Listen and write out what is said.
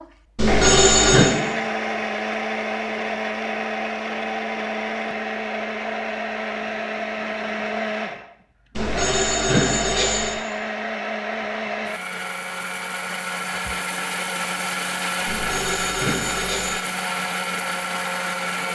(no speech)